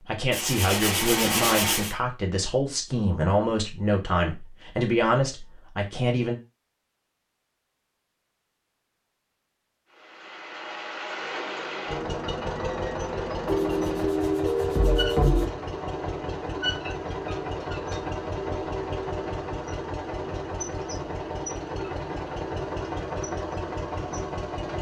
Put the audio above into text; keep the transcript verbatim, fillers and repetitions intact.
I can't see how your brilliant mind concocted this whole scheme in almost no time. And to be honest, I can't even...